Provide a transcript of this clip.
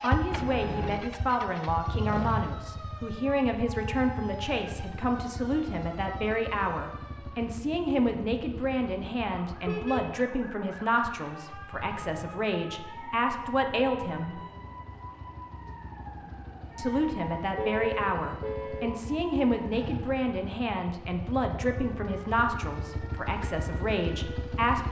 On his way he met his father-in-law, King Armanos, who, hearing of his return from the chase, had come to salute him at that very hour. And seeing him with naked brand in hand and blood dripping from his nostrils for excess of rage, asked what ailed him. Salute him at that very hour. And seeing him with naked brand in hand and blood dripping from his nostrils for excess of rage, asked